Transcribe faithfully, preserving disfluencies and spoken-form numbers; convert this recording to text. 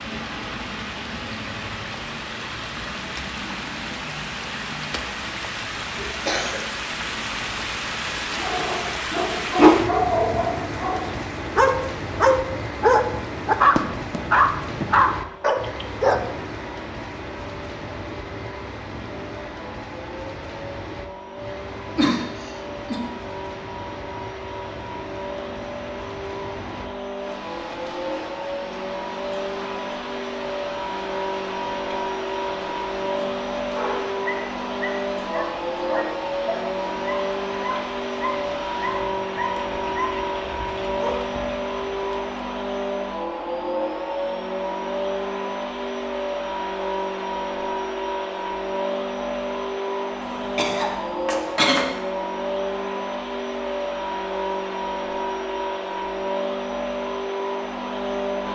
(no speech)